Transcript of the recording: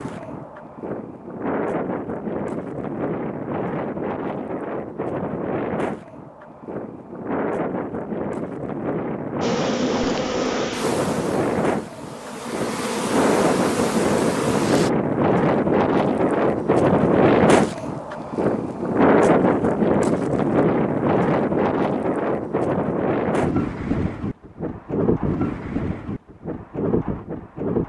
(no speech)